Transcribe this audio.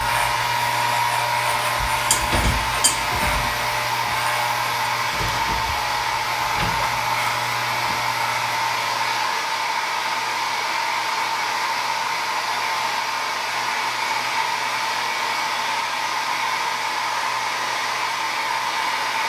(no speech)